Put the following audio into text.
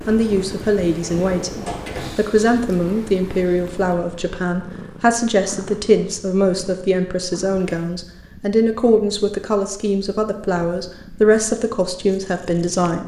and the use of her ladies-in-waiting. The chrysanthemum, the imperial flower of Japan, has suggested the tints of most of the Empress's own gowns, and in accordance with the colour schemes of other flowers, the rest of the costumes have been designed.